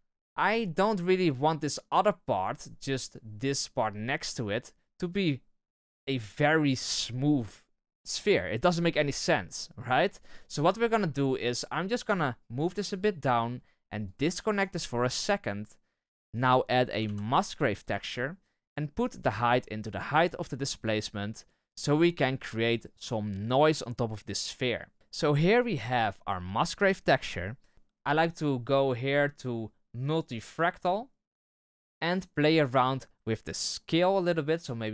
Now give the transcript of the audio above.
I don't really want this other part, just this part next to it, to be a very smooth sphere. It doesn't make any sense, right? So what we're gonna do is I'm just gonna move this a bit down and disconnect this for a second. Now add a Musgrave texture and put the height into the height of the displacement so we can create some noise on top of this sphere. So here we have our Musgrave texture. I like to go here to multifractal and play around with the scale a little bit. So maybe